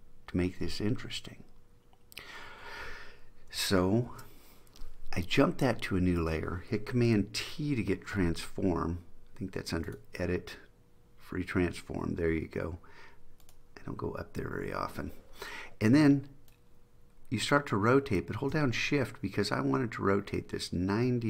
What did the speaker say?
to make this interesting. So I jump that to a new layer, hit Command T to get transform. I think that's under Edit, Free Transform. There you go. I don't go up there very often. And then you start to rotate, but hold down Shift because I wanted to rotate this 90